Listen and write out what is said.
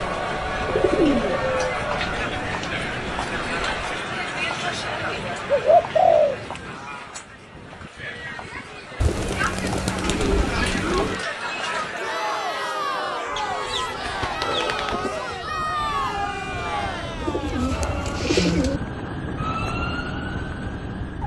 (no speech)